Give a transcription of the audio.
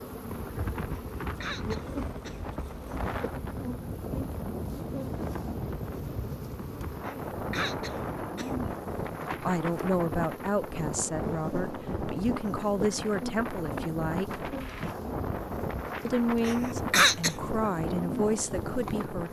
I don't know about outcasts, said Robert, but you can call this your temple if you like. Golden wings and cried in a voice that could be heard